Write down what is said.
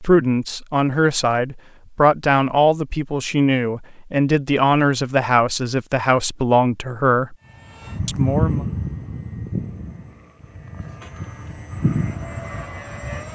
Prudence, on her side, brought down all the people she knew, and did the honors of the house as if the house belonged to her.